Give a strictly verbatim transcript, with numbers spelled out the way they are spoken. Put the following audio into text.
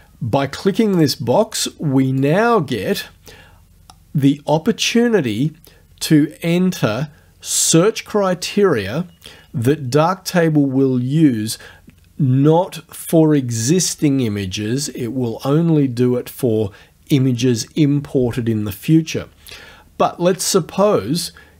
By clicking this box, we now get the opportunity to enter search criteria that Darktable will use, not for existing images. It will only do it for images imported in the future. But let's suppose